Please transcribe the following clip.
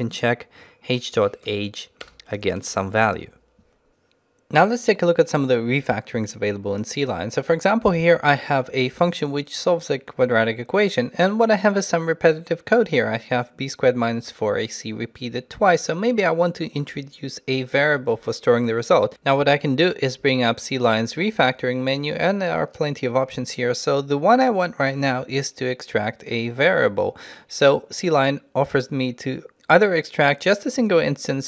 and check h.age against some value. Now let's take a look at some of the refactorings available in C-Line. So for example, here I have a function which solves a quadratic equation, and what I have is some repetitive code here. I have b squared minus 4ac repeated twice, so maybe I want to introduce a variable for storing the result. Now what I can do is bring up C-Line's refactoring menu, and there are plenty of options here. So the one I want right now is to extract a variable. So C-Line offers me to either extract just a single instance